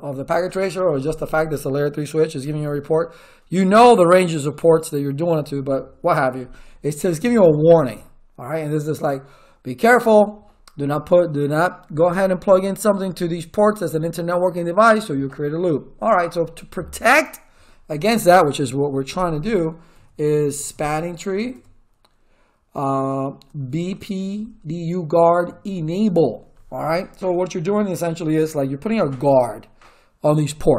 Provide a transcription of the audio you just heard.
of the packet tracer, or just the fact that it's a layer 3 switch is giving you a report. You know the ranges of ports that you're doing it to, but what have you. It's giving you a warning. All right, and this is like, be careful. Do not go ahead and plug in something to these ports as an inter-networking device, or you'll create a loop. All right, so to protect against that, which is what we're trying to do, is spanning tree, BPDU guard enable. All right, so what you're doing essentially is like you're putting a guard on these ports.